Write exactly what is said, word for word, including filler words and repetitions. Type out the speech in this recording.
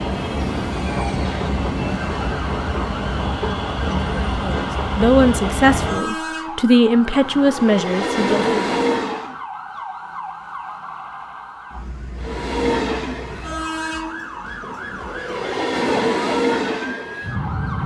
though unsuccessfully, to the impetuous measures suggested.